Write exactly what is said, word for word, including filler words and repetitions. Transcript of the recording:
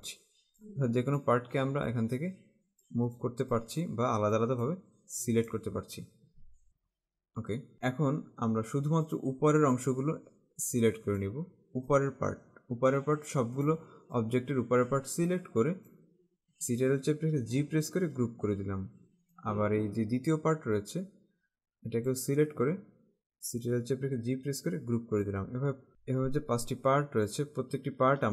যে কোনো পার্টকে আমরা এখান থেকে মুভ করতে পারছি বা আলাদা আলাদাভাবে সিলেক্ট করতে পারছি। ওকে, এখন আমরা শুধুমাত্র উপরের অংশগুলো সিলেক্ট করে নিব। উপরের পার্ট উপরের পার্ট সবগুলো অবজেক্টের উপরের পার্ট সিলেক্ট করে সিটার চেপে জি প্রেস করে গ্রুপ করে দিলাম। আবার এই যে দ্বিতীয় পার্ট রয়েছে এটাকেও সিলেক্ট করে সিটার চেপে জি প্রেস করে গ্রুপ করে দিলাম। এভাবে এভাবে যে পাঁচটি পার্ট রয়েছে প্রত্যেকটি পার্ট